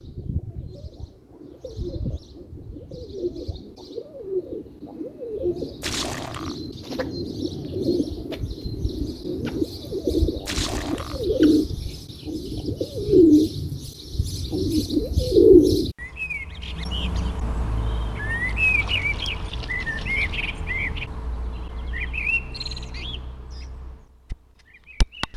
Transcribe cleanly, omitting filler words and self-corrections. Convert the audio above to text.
(no speech)